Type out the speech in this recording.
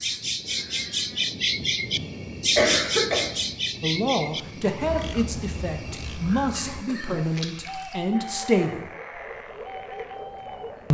A law, to have its effect, must be permanent and stable.